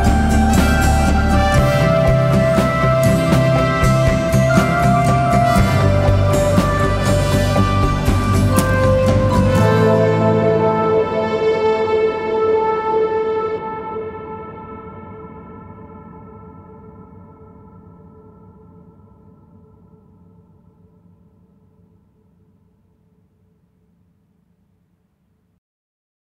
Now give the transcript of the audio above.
(no speech)